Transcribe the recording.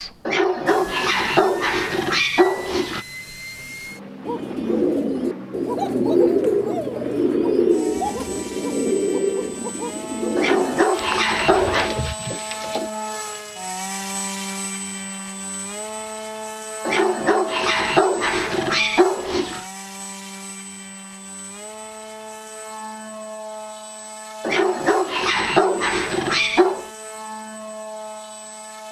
(no speech)